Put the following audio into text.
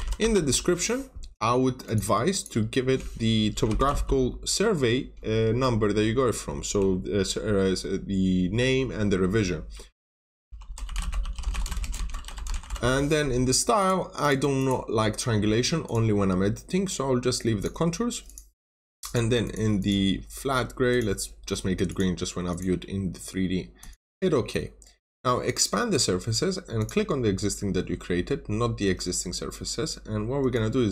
In the description, I would advise to give it the topographical survey number that you got it from. So the name and the revision. And then in the style, I do not like triangulation, only when I'm editing. So I'll just leave the contours. And then in the flat gray, let's just make it green just when I view it in the 3D. Hit OK. Now expand the surfaces and click on the existing that you created, not the existing surfaces. And what we're going to do is